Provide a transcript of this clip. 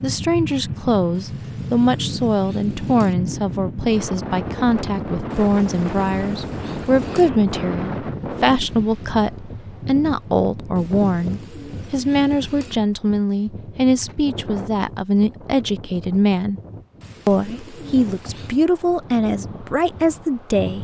The stranger's clothes, though much soiled and torn in several places by contact with thorns and briars, were of good material, fashionable cut, and not old or worn. His manners were gentlemanly, and his speech was that of an educated man. "Boy, he looks beautiful and as bright as the day,"